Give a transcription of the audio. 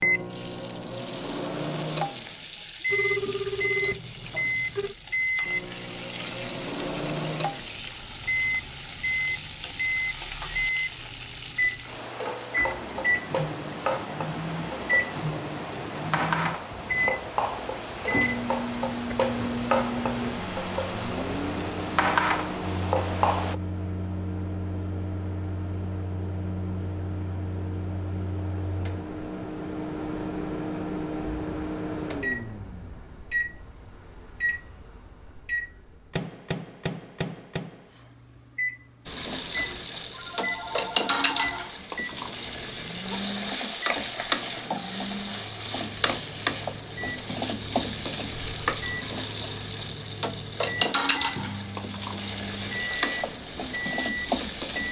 (no speech)